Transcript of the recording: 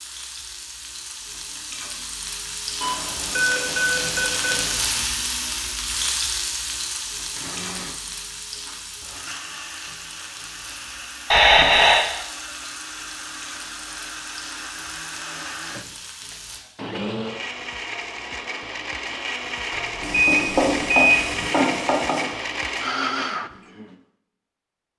(no speech)